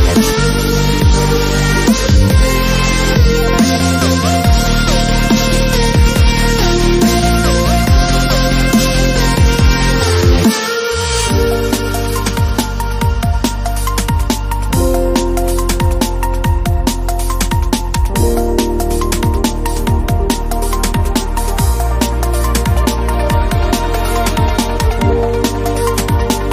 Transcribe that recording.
(no speech)